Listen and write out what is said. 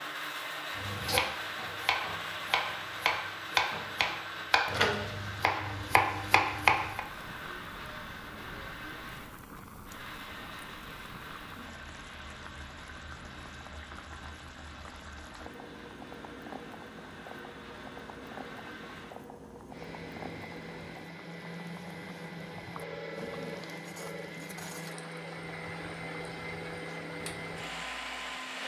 (no speech)